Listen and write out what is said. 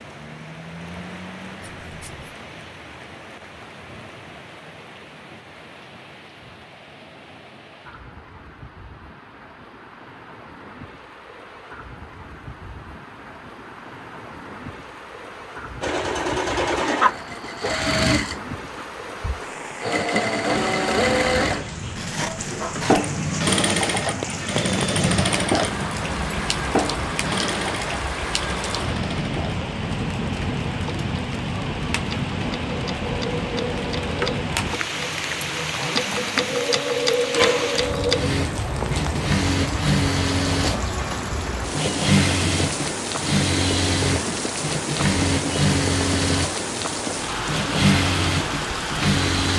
(no speech)